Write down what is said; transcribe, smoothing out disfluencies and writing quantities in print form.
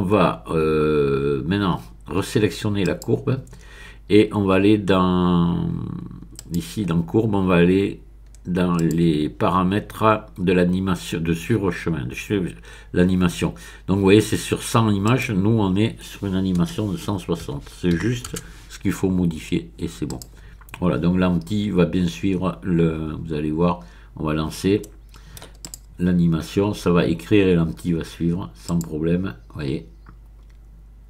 On va maintenant resélectionner la courbe et on va aller dans, ici dans courbe, on va aller dans les paramètres de l'animation, de suivre le chemin, de suivre l'animation. Donc vous voyez, c'est sur 100 images, nous on est sur une animation de 160. C'est juste ce qu'il faut modifier et c'est bon. Voilà, donc l'anti va bien suivre le, vous allez voir, on va lancer l'animation, ça va écrire et l'anti va suivre sans problème, vous voyez.